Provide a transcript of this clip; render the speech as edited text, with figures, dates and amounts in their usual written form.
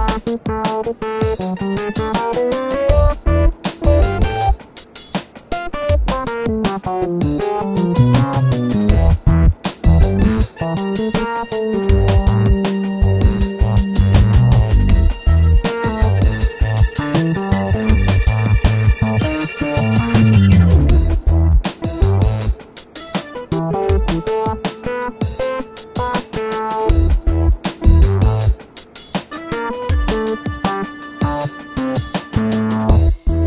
(no speech)